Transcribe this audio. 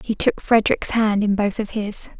He took Frederick's hand in both of his.